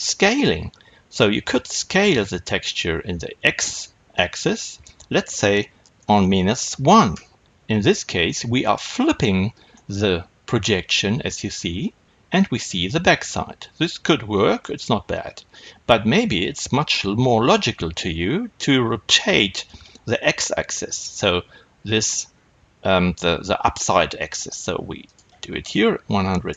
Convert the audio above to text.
scaling. So you could scale the texture in the x-axis, let's say on -1. In this case, we are flipping the projection, as you see, and we see the backside. This could work, it's not bad. But maybe it's much more logical to you to rotate the x-axis. So this, the upside axis. So we do it here, 180